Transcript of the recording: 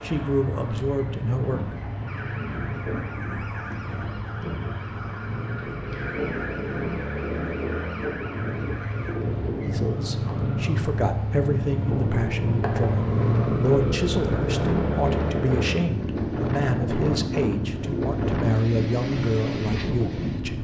She grew absorbed in her work. She forgot everything in the passion of drawing. Lord Chislehurst ought to be ashamed, a man of his age, to want to marry a young girl like you.